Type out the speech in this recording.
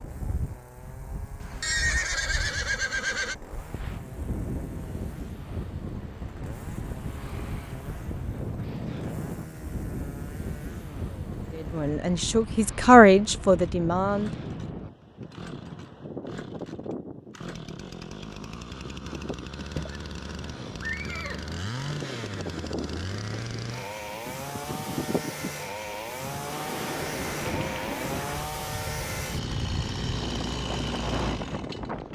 Edwin, and shook his courage for the demand.